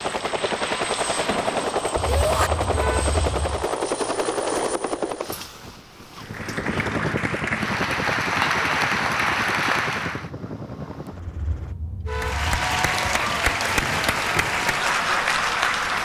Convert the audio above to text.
(no speech)